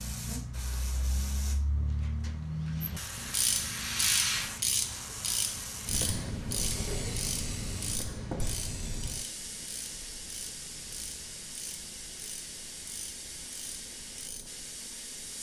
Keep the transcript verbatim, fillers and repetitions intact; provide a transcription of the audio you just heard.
(no speech)